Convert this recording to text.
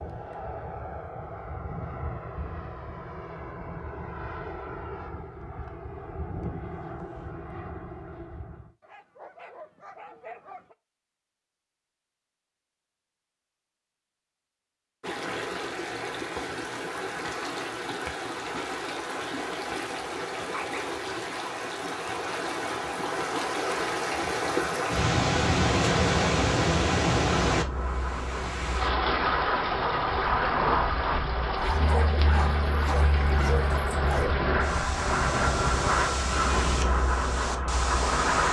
(no speech)